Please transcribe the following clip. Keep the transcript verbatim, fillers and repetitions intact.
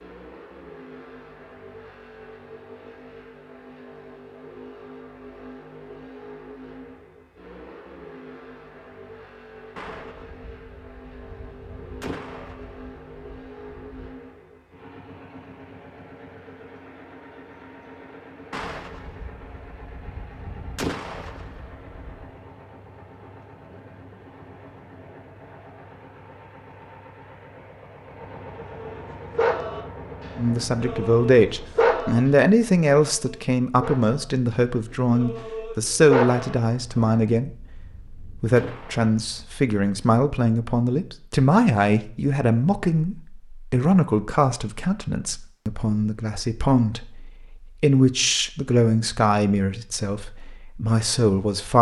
The subject of old age, and anything else that came uppermost in the hope of drawing the soul-lighted eyes to mine again, with that transfiguring smile playing upon the lips. To my eye, you had a mocking, ironical cast of countenance upon the glassy pond, in which the glowing sky mirrored itself. My soul was far